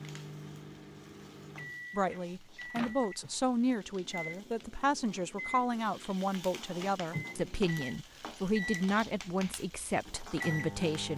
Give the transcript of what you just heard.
brightly, and the boats so near to each other that the passengers were calling out from one boat to the other. His opinion, for he did not at once accept the invitation.